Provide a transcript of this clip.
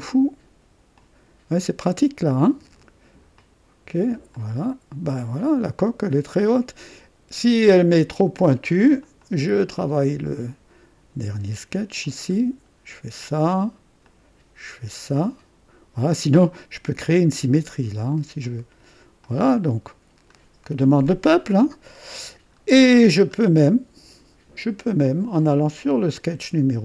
Fou. Ouais, c'est pratique là, hein. Ok, voilà. Ben voilà, la coque, elle est très haute. Si elle m'est trop pointue, je travaille le dernier sketch ici. Je fais ça. Je fais ça. Voilà, sinon, je peux créer une symétrie là, hein, si je veux. Voilà, donc, que demande le peuple, hein. Et je peux même, en allant sur le sketch numéro